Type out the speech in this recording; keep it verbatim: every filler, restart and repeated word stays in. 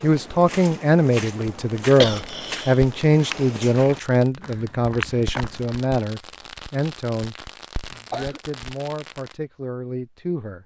He was talking animatedly to the girl, having changed the general trend of the conversation to a manner and tone directed more particularly to her.